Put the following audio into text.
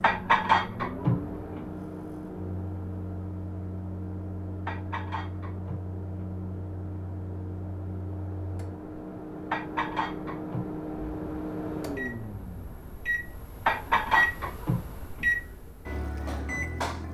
(no speech)